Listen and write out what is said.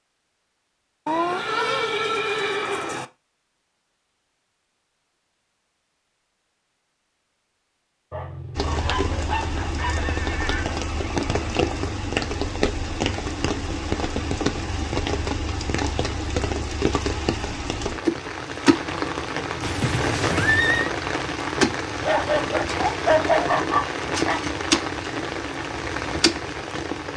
(no speech)